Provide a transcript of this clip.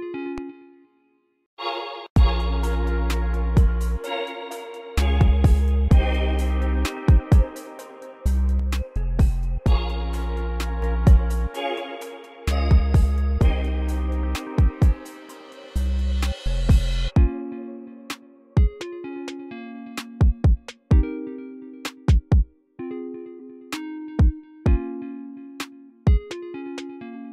(no speech)